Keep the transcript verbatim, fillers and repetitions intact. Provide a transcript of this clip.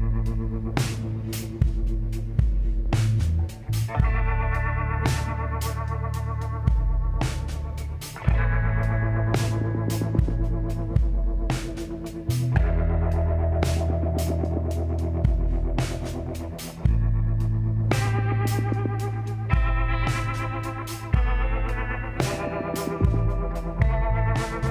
(no speech)